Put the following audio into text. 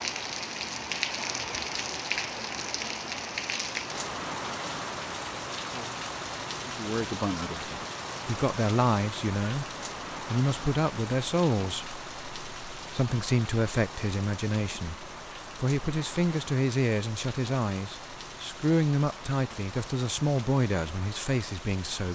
You've got their lives, you know, and you must put up with their souls. Something seemed to affect his imagination, for he put his fingers to his ears and shut his eyes, screwing them up tightly just as a small boy does when his face is being soaked.